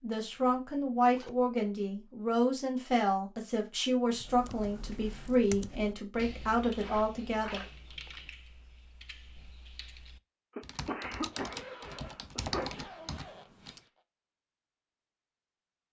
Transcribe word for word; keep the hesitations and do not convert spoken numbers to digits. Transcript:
The shrunken white organdie rose and fell as if she were struggling to be free and to break out of it altogether.